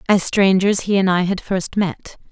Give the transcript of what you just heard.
As strangers he and I had first met,